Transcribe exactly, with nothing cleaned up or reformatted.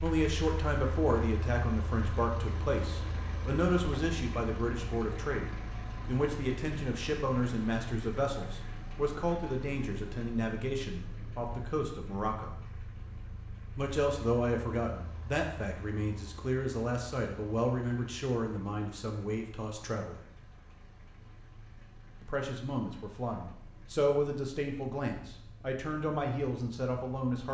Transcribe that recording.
Only a short time before the attack on the French bark took place, a notice was issued by the British Board of Trade, in which the attention of ship owners and masters of vessels was called to the dangers attending navigation off the coast of Morocco. Much else, though, I have forgotten. That fact remains as clear as the last sight of a well-remembered shore in the mind of some wave-tossed traveler. The precious moments were flying. So, with a disdainful glance, I turned on my heels and set off alone as